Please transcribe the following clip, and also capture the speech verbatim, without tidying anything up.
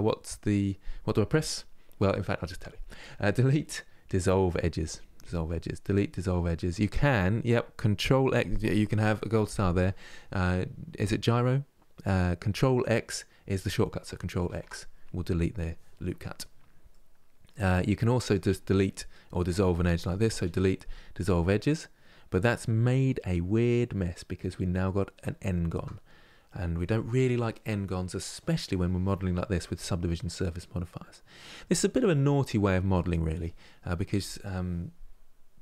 What's the, what do I press? Well, in fact, I'll just tell you. Uh, delete, dissolve edges. Dissolve edges, delete, dissolve edges. You can, yep, Control X, you can have a gold star there. Uh, is it gyro? Uh, Control X is the shortcut, so Control X will delete the loop cut. Uh, you can also just delete or dissolve an edge like this, so delete, dissolve edges, but that's made a weird mess because we now got an n-gon, and we don't really like n-gons, especially when we're modelling like this with subdivision surface modifiers. This is a bit of a naughty way of modelling, really, uh, because um,